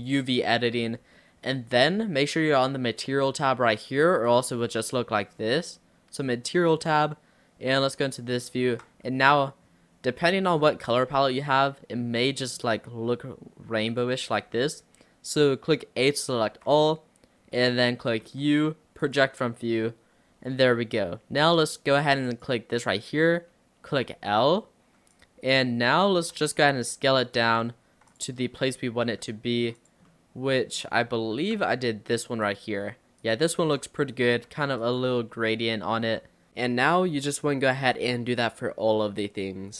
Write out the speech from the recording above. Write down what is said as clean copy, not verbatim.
UV editing, and then make sure you're on the material tab right here, or else it would just look like this. So material tab, and let's go into this view, and now depending on what color palette you have, it may just like look rainbowish like this. So click A to select all, and then click U, project from view, and there we go. Now let's go ahead and click this right here, click L, and now let's just go ahead and scale it down to the place we want it to be, which I believe I did this one right here. Yeah, this one looks pretty good, kind of a little gradient on it. And now you just want to go ahead and do that for all of the things.